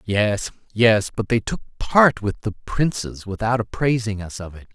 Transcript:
Yes, but they took part with the princes without appraising us of it.